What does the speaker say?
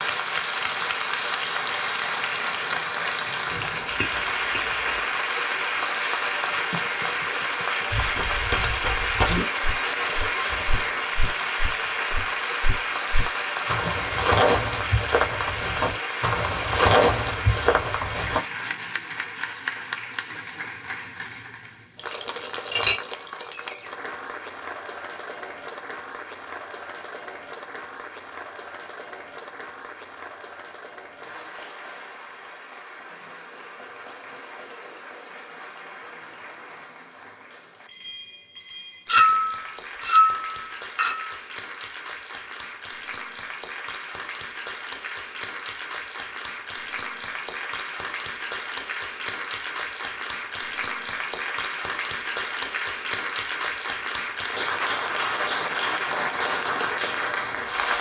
(no speech)